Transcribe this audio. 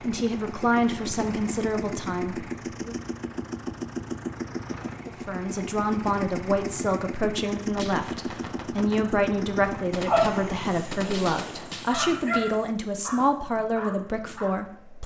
and he had reclined for some considerable time. The ferns, a drawn bonnet of white silk approaching from the left, and Eobryte knew directly that it covered the head of her he loved. Ushered the beadle into a small parlor with a brick floor.